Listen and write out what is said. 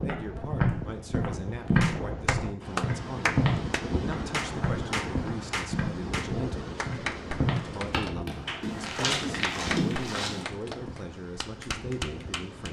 beg your pardon might serve as a napkin to wipe the stain from one's armor, but would not touch the question of the greased and spotted regimentals. Hardly lumber. These parentheses on waiting men enjoyed their pleasure as much as they did beneath